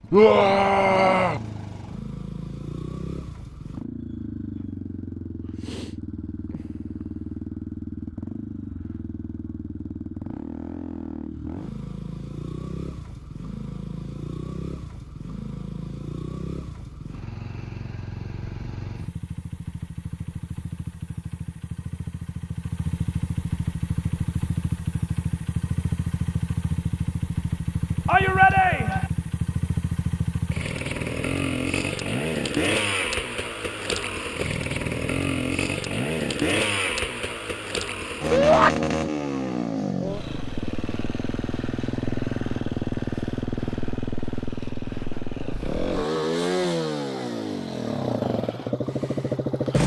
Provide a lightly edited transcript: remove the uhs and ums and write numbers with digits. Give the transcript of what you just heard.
Are you ready? What?